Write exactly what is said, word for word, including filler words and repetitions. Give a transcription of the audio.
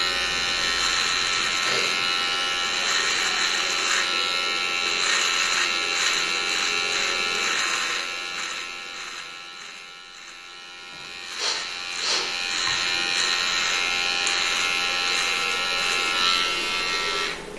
(no speech)